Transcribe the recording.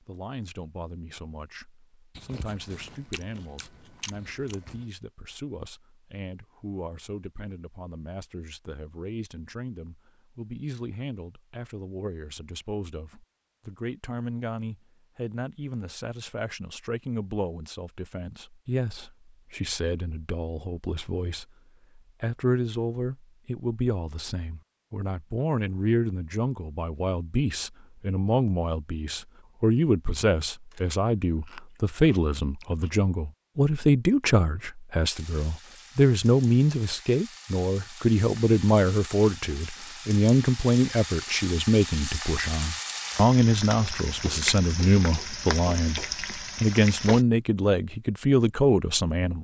The lions don't bother me so much. Sometimes they're stupid animals, and I'm sure that these that pursue us, and who are so dependent upon the masters that have raised and trained them, will be easily handled after the warriors are disposed of." The great Tarmangani had not even the satisfaction of striking a blow in self-defense. "Yes," she said in a dull, hopeless voice, "after it is over it will be all the same. We're not born and reared in the jungle by wild beasts and among wild beasts, or you would possess, as I do, the fatalism of the jungle." "What if they do charge?" asked the girl. "There is no means of escape?" Nor could he help but admire her fortitude and the uncomplaining effort she was making to push on. Strong in his nostrils was the scent of Numa, the lion, and against one naked leg he could feel the coat of some animal.